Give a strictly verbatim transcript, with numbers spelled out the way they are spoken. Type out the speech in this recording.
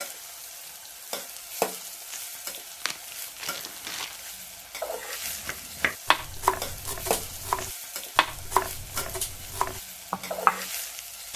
(no speech)